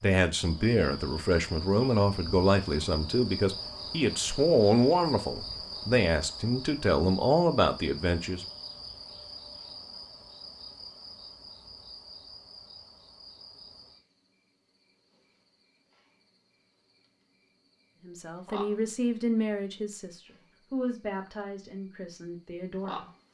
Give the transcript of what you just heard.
They had some beer at the refreshment room and offered Golightly some too, because he had sworn wonderful. They asked him to tell them all about the adventures. Himself that he received in marriage his sister, who was baptized and christened Theodora.